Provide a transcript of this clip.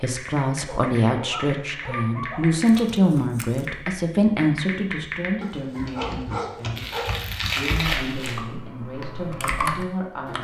His clasp on the outstretched hand loosened to tell Margaret, as if in answer to the stern determination of his friend. She leaned away and raised her head until her eyes